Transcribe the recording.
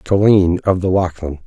to lean of the Lachlan.